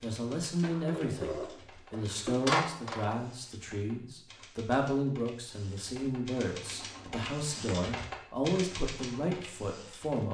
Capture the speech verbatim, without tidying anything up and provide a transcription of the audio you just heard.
There's a lesson in everything, in the stones, the grass, the trees, the babbling brooks and the singing birds. The house door, always put the right foot foremost.